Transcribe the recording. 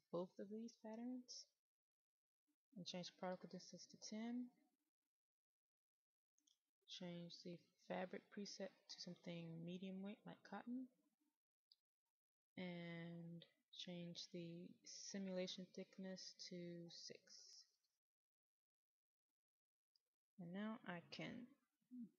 both of these patterns and change particle distance to 10. Change the fabric preset to something medium weight like cotton, and change the simulation thickness to 6. And now I can